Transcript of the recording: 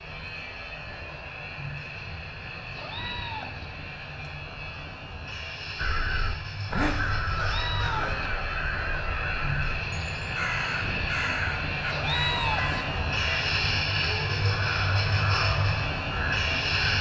(no speech)